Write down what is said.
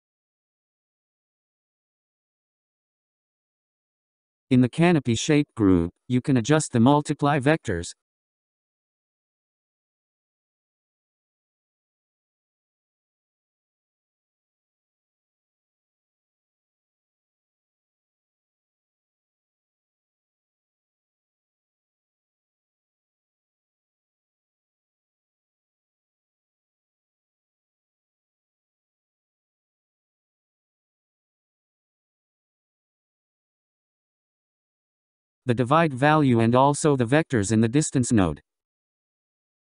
In the canopy shape group, you can adjust the multiply vectors. The divide value and also the vectors in the distance node.